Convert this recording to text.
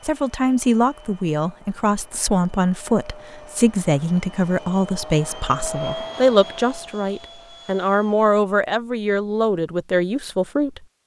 Several times he locked the wheel and crossed the swamp on foot, zigzagging to cover all the space possible. They look just right, and are moreover every year loaded with their useful fruit.